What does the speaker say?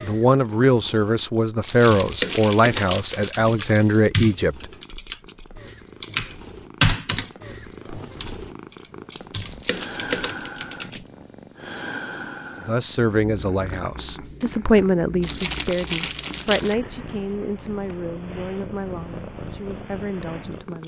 The one of real service was the Pharos, or lighthouse, at Alexandria, Egypt. Thus serving as a lighthouse. Disappointment at least was spared me, for at night she came into my room, willing of my longing. She was ever indulgent to my love.